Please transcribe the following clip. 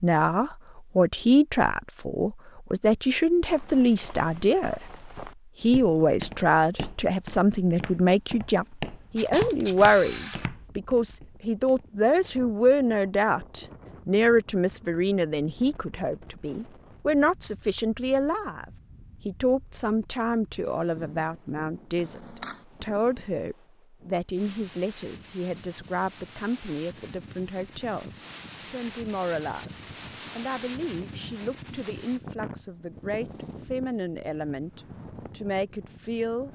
Now, what he tried for was that you shouldn't have the least idea. He always tried to have something that would make you jump. He only worried because he thought those who were no doubt nearer to Miss Verena than he could hope to be were not sufficiently alive. He talked some time to Olive about Mount Desert, told her that in his letters he had described the company at the different hotels. Don't demoralize. And I believe she looked to the influx of the great feminine element to make it feel